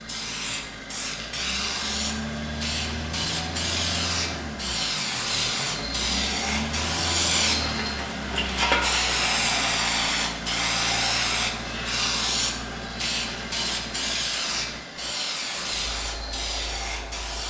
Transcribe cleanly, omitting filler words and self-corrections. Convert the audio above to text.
(no speech)